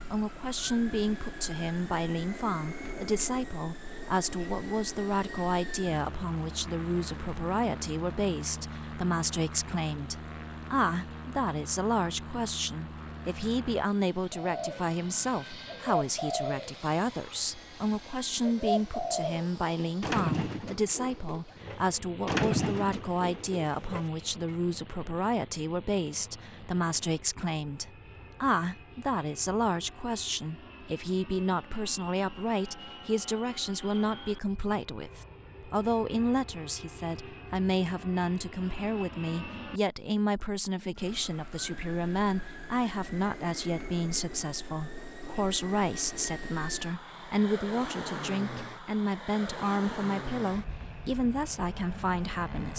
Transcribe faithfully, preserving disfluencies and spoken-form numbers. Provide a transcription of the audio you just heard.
On a question being put to him by Lin Fang, a disciple, as to what was the radical idea upon which the rules of propriety were based, the Master exclaimed, "Ah, that is a large question. If he be unable to rectify himself, how is he to rectify others?" On a question being put to him by Lin Fang, a disciple, as to what was the radical idea upon which the rules of propriety were based, the Master exclaimed, "Ah, that is a large question. If he be not personally upright, his directions will not be complied with. Although in letters, he said, I may have none to compare with me, yet in my personification of the superior man, I have not as yet been successful." "Coarse rice," said the Master, "and with water to drink, and my bent arm for my pillow, even thus I can find happiness.